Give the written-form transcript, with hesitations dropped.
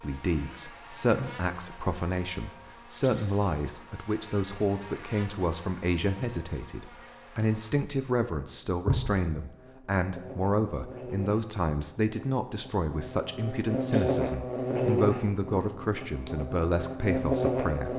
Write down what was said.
deeds, certain acts of profanation, certain lies at which those hordes that came to us from Asia hesitated. An instinctive reverence still restrained them, and, moreover, in those times they did not destroy with such impudent cynicism, invoking the God of Christians in a burlesque pathos of prayer.